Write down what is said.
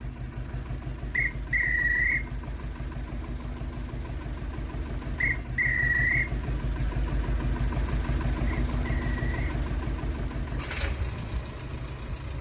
(no speech)